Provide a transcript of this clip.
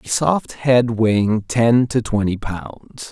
soft head weighing 10 to 20 pounds.